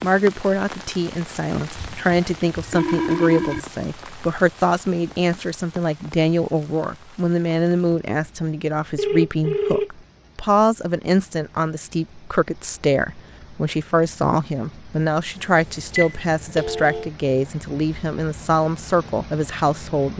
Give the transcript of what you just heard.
Margaret poured out the tea in silence, trying to think of something agreeable to say, but her thoughts made answer something like Daniel O'Rourke when the man in the moon asked him to get off his reaping hook. Pause of an instant on the steep, crooked stair when she first saw him, but now she tried to steal past his abstracted gaze and to leave him in the solemn circle of his household